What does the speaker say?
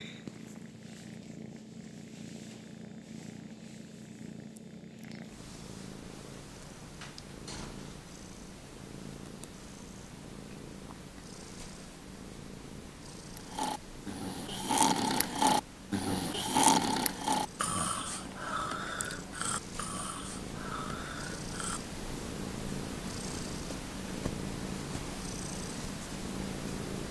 (no speech)